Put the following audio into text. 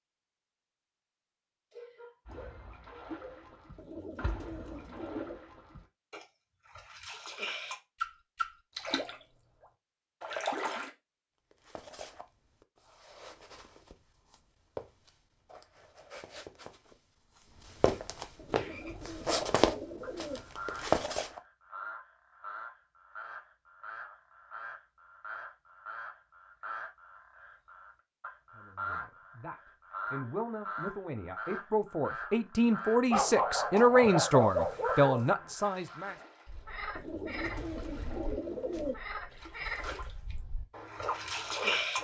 In Wilna, Lithuania, April 4th, 1846, in a rainstorm, fell a nut-sized mass.